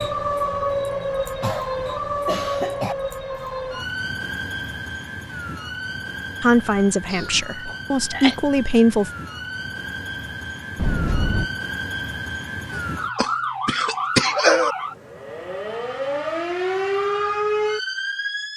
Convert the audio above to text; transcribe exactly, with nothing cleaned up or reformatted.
Confines of Hampshire. Most equally painful.